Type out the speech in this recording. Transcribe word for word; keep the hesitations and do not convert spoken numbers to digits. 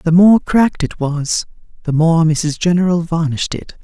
The more cracked it was, the more Missus General varnished it.